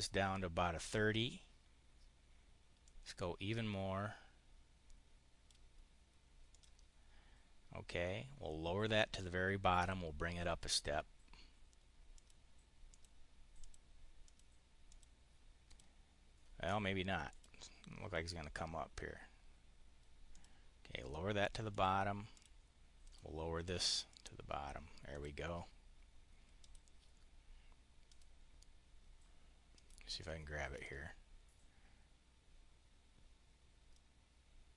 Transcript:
It's down to about a 30. Let's go even more. Okay, we'll lower that to the very bottom. We'll bring it up a step. Well, maybe not. Doesn't look like it's going to come up here. Okay, lower that to the bottom. We'll lower this to the bottom. There we go. See if I can grab it here.